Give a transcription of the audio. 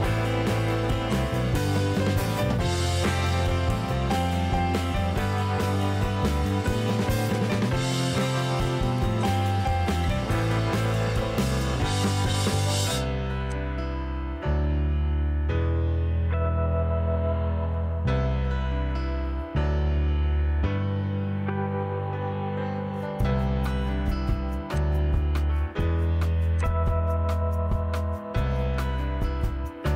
(no speech)